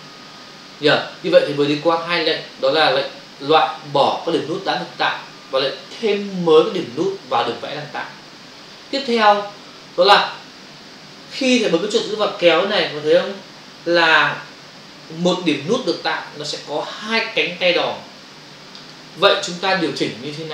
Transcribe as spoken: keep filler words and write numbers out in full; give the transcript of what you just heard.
Yeah. Như vậy thì vừa đi qua hai lệnh, đó là lệnh loại bỏ các điểm nút đã được tạo và lệnh thêm mới các điểm nút vào điểm vẽ đang tạo. Tiếp theo đó là khi thầy bấm cái chuột giữ và kéo này, có thấy không, là một điểm nút được tạo nó sẽ có hai cánh tay đỏ. Vậy chúng ta điều chỉnh như thế nào?